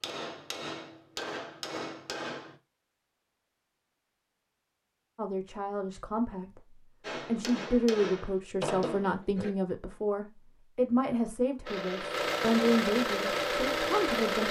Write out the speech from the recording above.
Their child is compact, and she bitterly reproached herself for not thinking of it before. It might have saved her this, rendering bravery, but it come to the